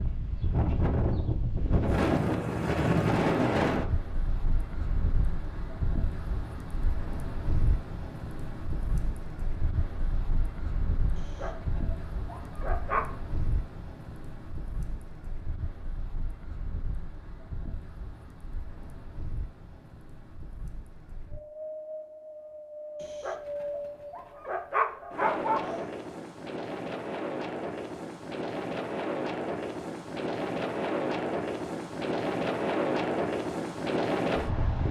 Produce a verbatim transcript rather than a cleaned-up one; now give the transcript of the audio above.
(no speech)